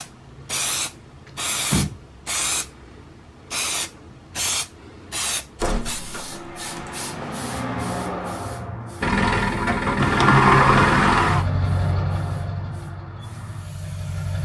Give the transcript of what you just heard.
(no speech)